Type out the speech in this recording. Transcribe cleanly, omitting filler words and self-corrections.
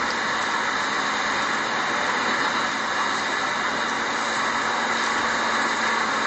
(no speech)